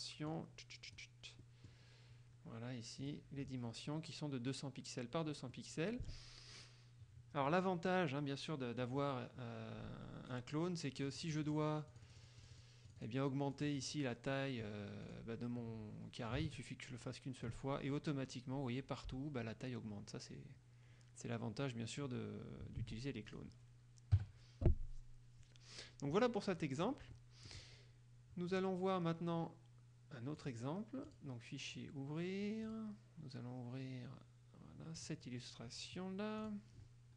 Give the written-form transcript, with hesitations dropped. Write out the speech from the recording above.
Voilà ici les dimensions qui sont de 200 pixels par 200 pixels. Alors l'avantage, bien sûr, d'avoir un clone, c'est que si je dois augmenter ici la taille de mon carré, il suffit que je le fasse qu'une seule fois et automatiquement, vous voyez, partout, la taille augmente. Ça, c'est l'avantage, bien sûr, d'utiliser les clones. Donc voilà pour cet exemple. Nous allons voir maintenant un autre exemple. Donc fichier ouvrir. Nous allons ouvrir cette illustration là.